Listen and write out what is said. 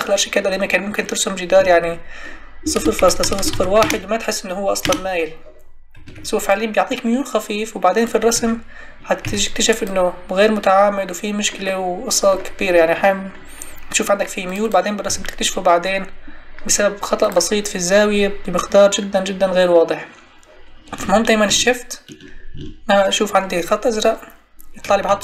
تقرأش كده ليه كان ممكن ترسم جدار يعني 0.001 ما تحس انه هو اصلا مايل، بس هو فعليا بيعطيك ميول خفيف، وبعدين في الرسم هتكتشف انه غير متعامد وفي مشكلة وقصة كبيرة. يعني احيانا تشوف عندك فيه ميول بعدين بالرسم تكتشفه بعدين بسبب خطأ بسيط في الزاوية بمقدار جدا جدا غير واضح. فالمهم دايما الشيفت اشوف عندي خط ازرق يطلع لي بحط